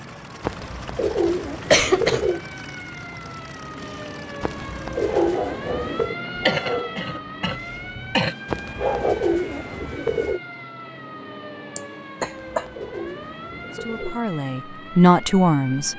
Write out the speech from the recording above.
To a parley, not to arms.